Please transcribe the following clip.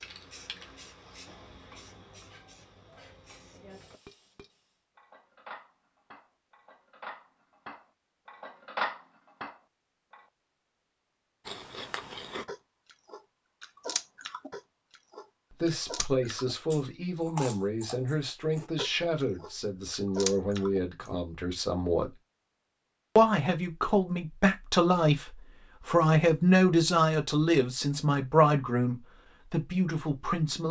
"This place is full of evil memories, and her strength is shattered," said the Signor, when we had calmed her somewhat. "Why have you called me back to life? For I have no desire to live, since my bridegroom, the beautiful Prince